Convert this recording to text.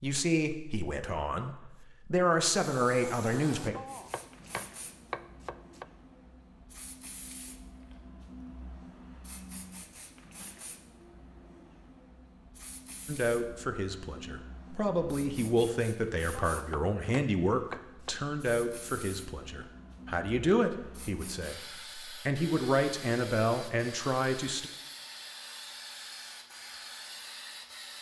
You see, he went on, there are 7 or 8 other newspapers. Out for his pleasure. Probably he will think that they are part of your own handiwork, turned out for his pleasure. How do you do it? He would say. And he would write Annabelle and try to